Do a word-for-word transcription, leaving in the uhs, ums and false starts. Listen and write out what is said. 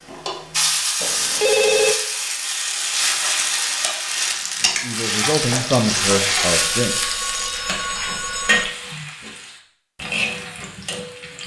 The resulting thumbprint of zinc.